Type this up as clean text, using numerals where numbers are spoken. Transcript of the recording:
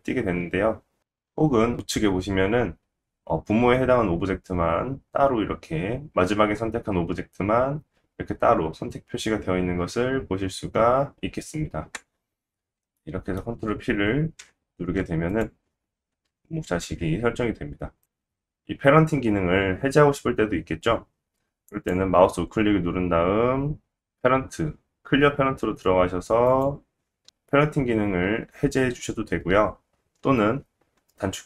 띄게 되는데요. 혹은 우측에 보시면은 분모에 해당하는 오브젝트만 따로 이렇게 마지막에 선택한 오브젝트만 이렇게 따로 선택 표시가 되어 있는 것을 보실 수가 있겠습니다. 이렇게 해서 컨트롤 P를 누르게 되면은 목차식이 설정이 됩니다. 이 패런팅 기능을 해제하고 싶을 때도 있겠죠. 그럴 때는 마우스 우클릭을 누른 다음 패런트, 클리어 패런트로 들어가셔서 패런팅 기능을 해제해 주셔도 되고요. 또는 단축